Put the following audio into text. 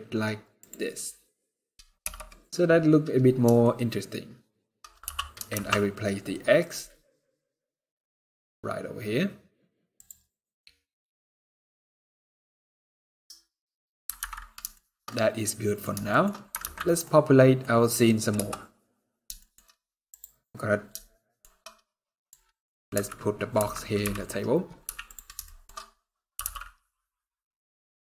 like this. So that looks a bit more interesting. And I will place the X right over here. That is good for now. Let's populate our scene some more. Let's put the box here in the table.